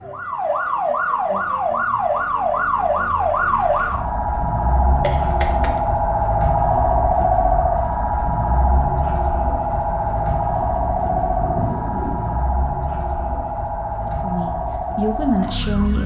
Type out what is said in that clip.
For me, you open one, show me